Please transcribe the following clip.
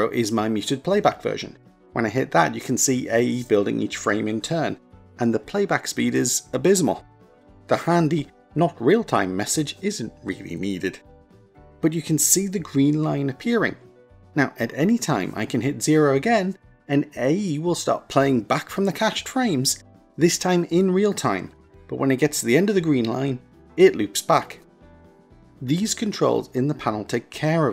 is my muted playback version. When I hit that, you can see AE building each frame in turn, and the playback speed is abysmal. The handy, not real-time message isn't really needed. But you can see the green line appearing. Now at any time I can hit 0 again, and AE will start playing back from the cached frames, this time in real time, but when it gets to the end of the green line, it loops back. These controls in the panel take care of